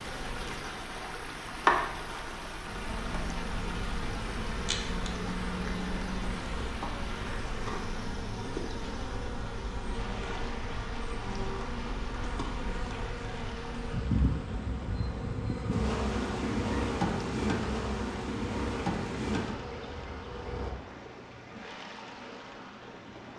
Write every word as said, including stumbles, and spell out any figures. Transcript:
(no speech)